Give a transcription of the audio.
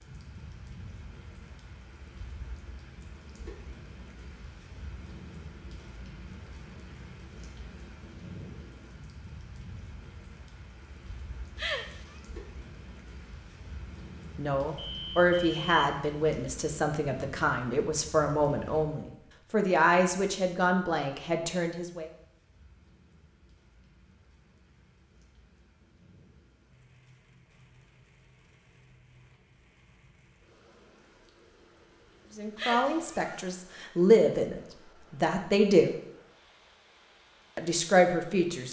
No, or if he had been witness to something of the kind, it was for a moment only, for the eyes which had gone blank had turned his way. And crawling spectres live in it. That they do. Describe her features